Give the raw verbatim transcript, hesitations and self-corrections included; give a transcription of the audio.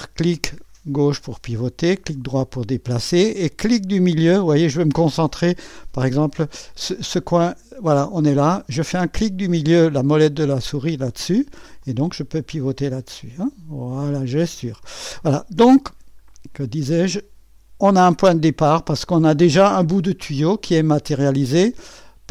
clic gauche pour pivoter, clic droit pour déplacer, et clic du milieu, vous voyez, je vais me concentrer, par exemple, ce, ce coin, voilà, on est là, je fais un clic du milieu, la molette de la souris là-dessus, et donc je peux pivoter là-dessus, hein. Voilà, gesture. Voilà, donc, que disais-je, on a un point de départ, parce qu'on a déjà un bout de tuyau qui est matérialisé